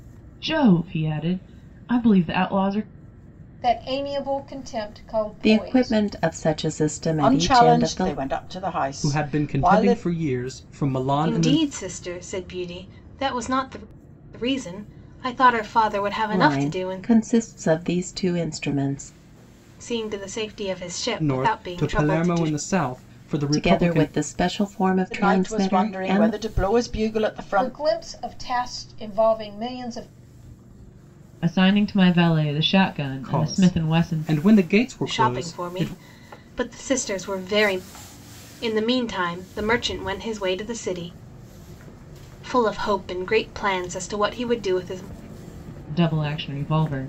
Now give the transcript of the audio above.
Jove, he added, I believe the outlaws are... That amiable contempt called poise. The equipment of such a system at each end of the... they went up to the house. Who had been contending for years from Milan... Indeed, sister, said Beauty, that was not the reason. I thought our father would have enough to do and... consists of these two instruments. Seeing to the safety of his ship without being troubled Palermo in the south for the together with the special form of transmitter was wondering whether to blow his bugle at the front. A glimpse of tasks involving millions of... Assigning to my valet the shotgun and the Smith & Wesson. And when the gates were shopping for me, but the sisters were very... In the meantime, the merchant went his way to the city, full of hope and great plans as to what he would do with his double-action revolver.